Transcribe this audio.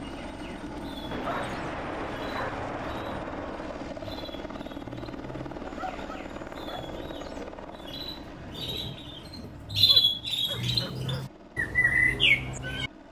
(no speech)